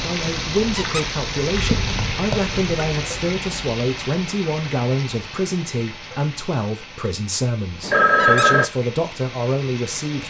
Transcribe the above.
By a whimsical calculation, I reckon that I had still to swallow 21 gallons of prison tea and 12 prison sermons. Potions for the doctor are only received